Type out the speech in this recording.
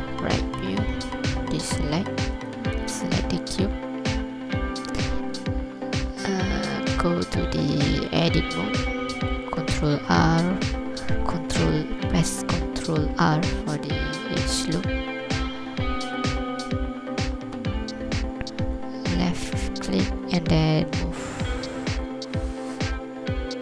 right view, deselect, select the cube, go to the edit mode, Ctrl R, press Ctrl R for the edge loop, left click and then move